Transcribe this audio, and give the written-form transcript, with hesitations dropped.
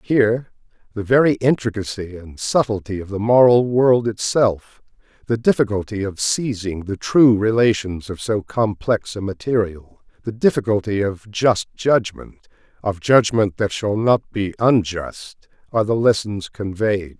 Here, the very intricacy and subtlety of the moral world itself, the difficulty of seizing the true relations of so complex a material, the difficulty of just judgment, of judgment that shall not be unjust, are the lessons conveyed.